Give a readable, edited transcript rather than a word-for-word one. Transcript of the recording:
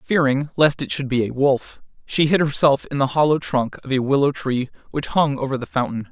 Fearing lest it should be a wolf, she hid herself in the hollow trunk of a willow tree which hung over the fountain.